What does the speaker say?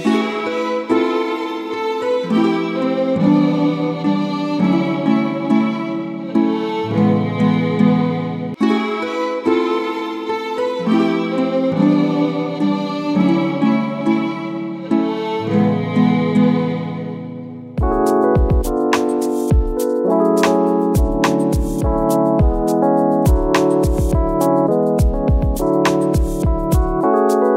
(no speech)